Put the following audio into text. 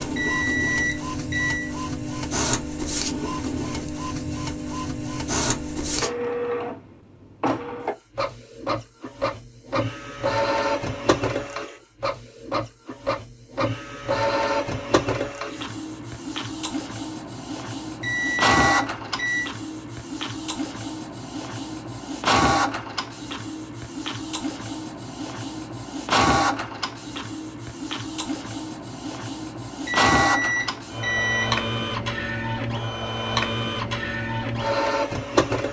(no speech)